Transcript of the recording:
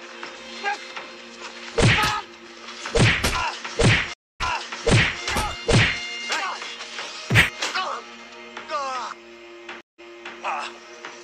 (no speech)